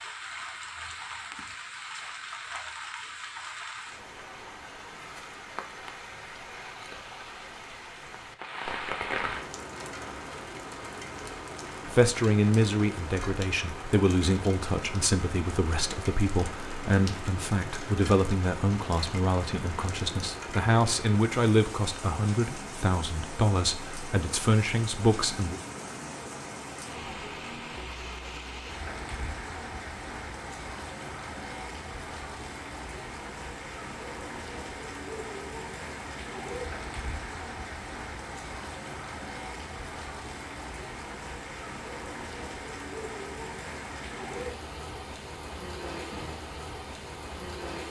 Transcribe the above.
Festering in misery and degradation, they were losing all touch and sympathy with the rest of the people, and, in fact, were developing their own class morality and consciousness. The house in which I live cost $100,000, and its furnishings, books, and